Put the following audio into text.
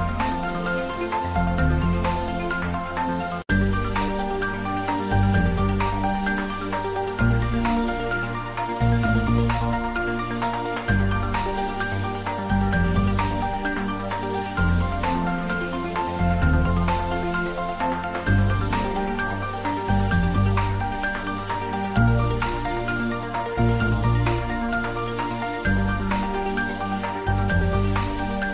(no speech)